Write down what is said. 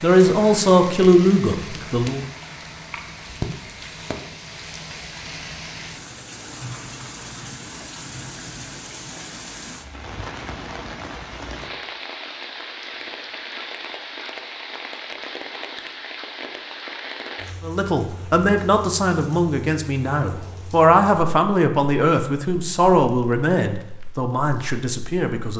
There is also Kilulugu, little, and make not the sign of Mung against me now, for I have a family upon the earth with whom sorrow will remain, though mine should disappear because of